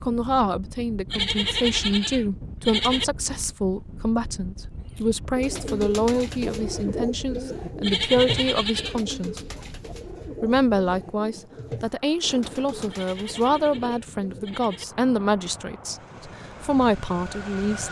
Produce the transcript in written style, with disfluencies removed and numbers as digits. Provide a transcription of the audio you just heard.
Conrad obtained the compensation due to an unsuccessful combatant. He was praised for the loyalty of his intentions and the purity of his conscience. Remember, likewise, that the ancient philosopher was rather a bad friend of the gods and the magistrates, for my part at least.